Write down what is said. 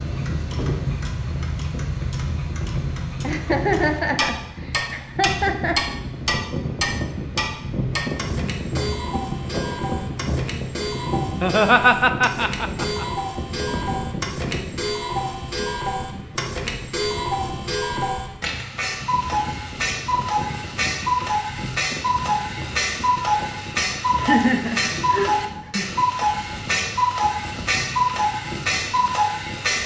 (no speech)